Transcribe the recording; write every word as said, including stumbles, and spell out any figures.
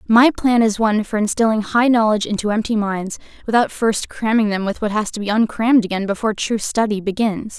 My plan is one for instilling high knowledge into empty minds without first cramming them with what has to be uncrammed again before true study begins.